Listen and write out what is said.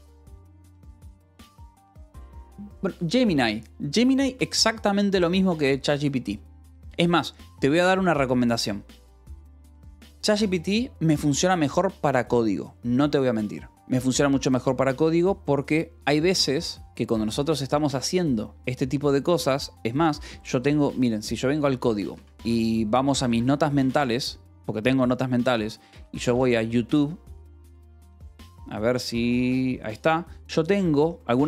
Bueno, Gemini exactamente lo mismo que ChatGPT. Es más, te voy a dar una recomendación. ChatGPT me funciona mejor para código, no te voy a mentir. Me funciona mucho mejor para código porque hay veces que cuando nosotros estamos haciendo este tipo de cosas, es más, yo tengo, miren, si yo vengo al código y vamos a mis notas mentales, porque tengo notas mentales, y yo voy a YouTube, a ver si, ahí está, yo tengo algunas